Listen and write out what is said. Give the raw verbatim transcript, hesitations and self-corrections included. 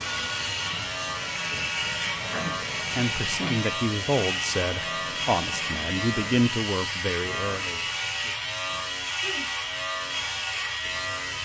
And perceiving that he was old, said, Honest man, you begin to work very early.